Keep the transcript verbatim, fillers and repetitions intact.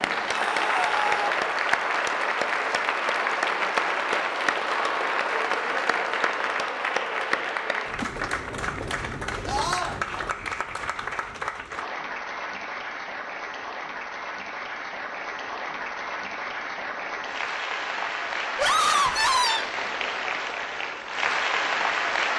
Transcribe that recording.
(no speech)